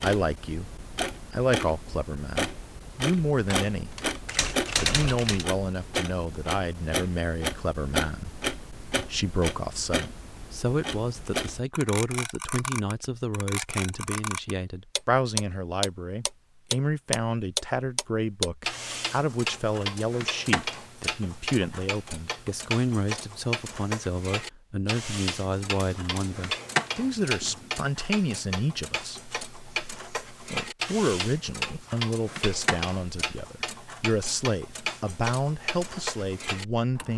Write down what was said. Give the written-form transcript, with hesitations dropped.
I like you. I like all clever men. You more than any. But you know me well enough to know that I'd never marry a clever man. She broke off suddenly. So it was that the sacred order of the 20 Knights of the Rose came to be initiated. Browsing in her library, Amory found a tattered grey book, out of which fell a yellow sheet that he impudently opened. Gascoigne raised himself upon his elbow and opened his eyes wide in wonder. Things that are spontaneous in each of us. Or originally, one little fist down onto the other. You're a slave, a bound, helpless slave to one thing.